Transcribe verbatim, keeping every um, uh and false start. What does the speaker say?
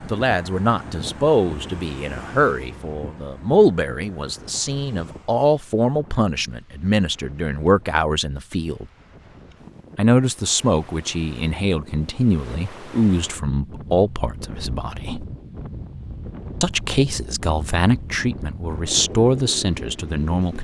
The lads were not disposed to be in a hurry, for the mulberry was the scene of all formal punishment administered during work hours in the field. I noticed the smoke, which he inhaled continually, oozed from all parts of his body. In such cases, galvanic treatment will restore the centers to their normal